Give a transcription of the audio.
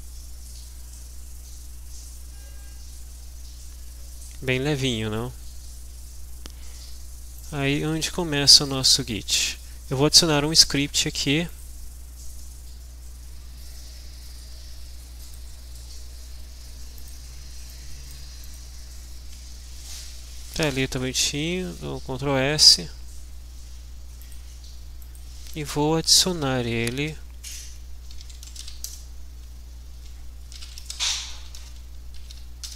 Bem levinho, não? Aí onde começa o nosso Git? Eu vou adicionar um script aqui. Tá ali, tá bonitinho, dou Ctrl S. E vou adicionar ele